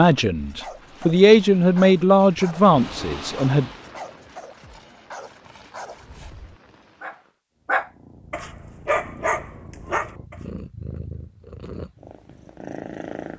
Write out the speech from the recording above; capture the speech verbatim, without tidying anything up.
imagined, for the agent had made large advances and had